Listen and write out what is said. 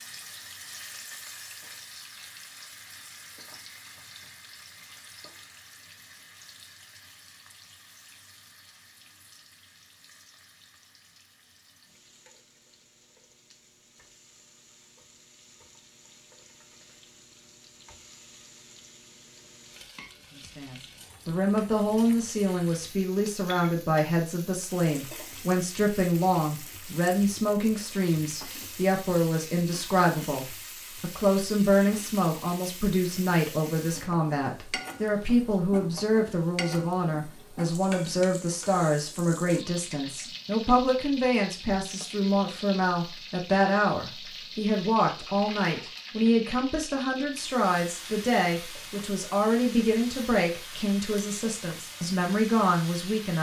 The rim of the hole in the ceiling was speedily surrounded by heads of the slain, whence dripping long, red and smoking streams. The uproar was indescribable. A close and burning smoke almost produced night over this combat. There are people who observe the rules of honor, as one observed the stars from a great distance. No public conveyance passes through Montfermeil at that hour. He had walked all night. When he had compassed 100 strides, the day, which was already beginning to break, came to his assistance. His memory gone, was weak enough